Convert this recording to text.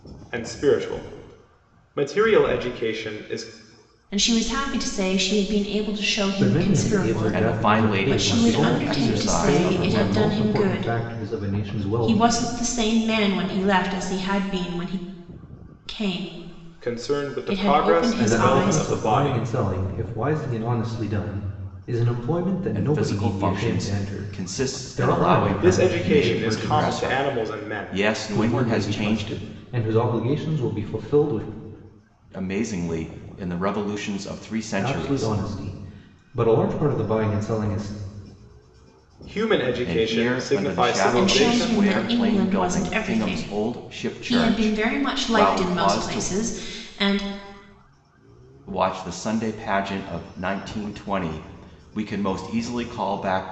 and spiritual. Material education is... And she was happy to say she had been able to show him considerable, and a fine lady, but she would undertake to say it had done him good. He wasn't the same man when he left as he had been when he came. Concerned with the progress and development of the body. And selling, if wisely and honestly done, is an employment that nobody need be ashamed to enter. Consists in allowing this education is common to animals and men. Yes, New England has changed it, and whose obligations will be fulfilled with amazingly in the revolutions of 3 centuries. Absolute honesty. But a large part of the buying and selling is human education signifies civilization. Where England wasn't everything. Old ship he had been very much liked in most places, and watch the Sunday pageant of 1920. We can most easily call back